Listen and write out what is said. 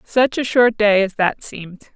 Such a short day as that seemed.